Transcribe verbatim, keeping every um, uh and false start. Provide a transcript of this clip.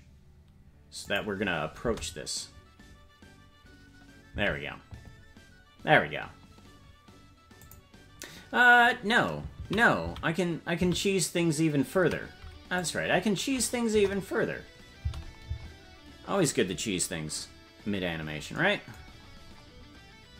so that we're going to approach this. There we go. There we go. Uh, no. No. I can, I can cheese things even further. That's right. I can cheese things even further. Always good to cheese things mid-animation, right?